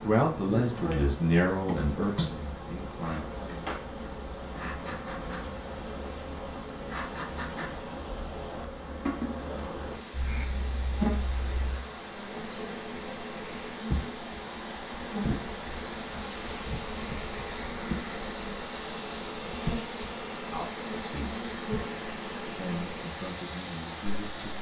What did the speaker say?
Throughout the ledge was this narrow and irksome inclined plane. Out from the sea came confronted him immediately